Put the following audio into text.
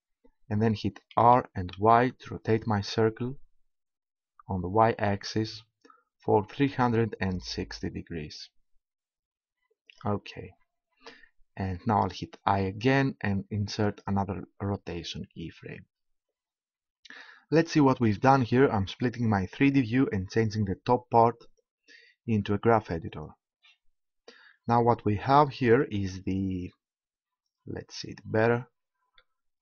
and then hit R and Y to rotate my circle on the Y axis for 360 degrees. Okay, and now I'll hit I again and insert another rotation keyframe. Let's see what we've done here. I'm splitting my 3D view and changing the top part into a graph editor. Now what we have here is the, let's see it better,